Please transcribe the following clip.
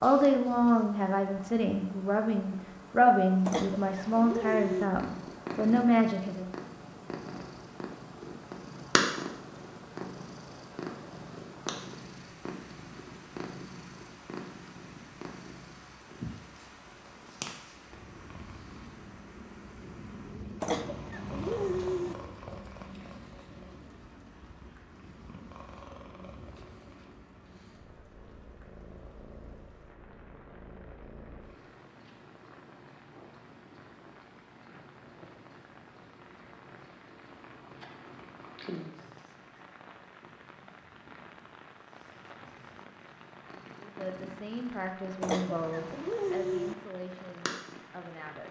All day long have I been sitting, rubbing with my small tired thumb, but no magic has occurred. But the same practice was involved as the installation of an abbot.